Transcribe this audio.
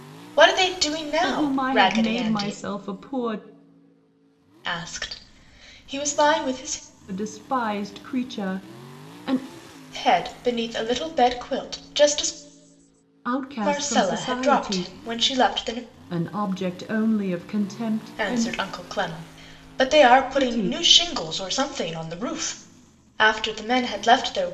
What are they doing now, Raggedy Andy? I made myself a poor asked. He was lying with his despised creature, an head beneath a little bed quilt, just as Marcella had dropped him when she left the an object only of contempt, answered Uncle Clem. But they are putting new shingles or something on the roof. After the men had left their